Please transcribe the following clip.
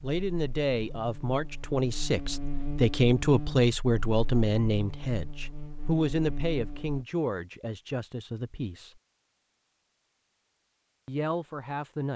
Late in the day of March 26th, they came to a place where dwelt a man named Hedge, who was in the pay of King George as Justice of the Peace. Yell for half the night.